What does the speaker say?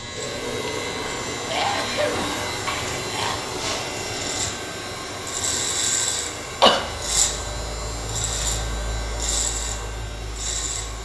(no speech)